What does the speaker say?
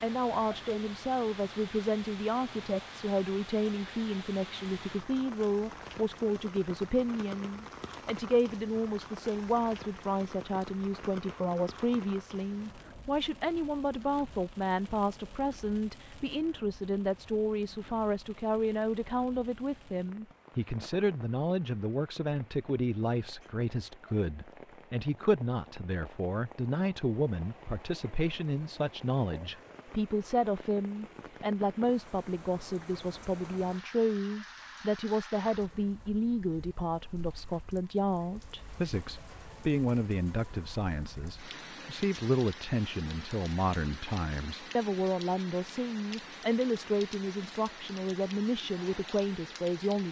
and now Archdale himself, as representing the architects who held a retaining fee in connection with the cathedral, was called to give his opinion, and he gave it in almost the same words which Bryce had heard him use 24 hours previously. Why should anyone but a Barthorpe man, past or present, be interested in that story so far as to carry an old account of it with him? He considered the knowledge of the works of antiquity life's greatest good, and he could not, therefore, deny to woman participation in such knowledge. People said of him, and like most public gossip this was probably untrue, that he was the head of the illegal department of Scotland Yard. Physics, being one of the inductive sciences, received little attention until modern times. Never were on land or sea, and illustrating his instruction or his admonition with the quaintest phraseology.